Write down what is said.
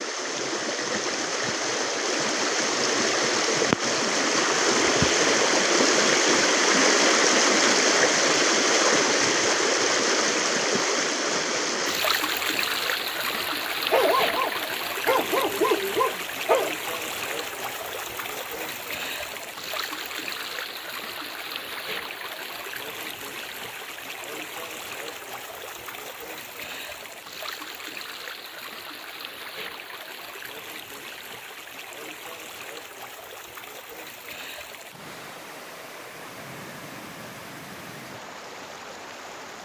(no speech)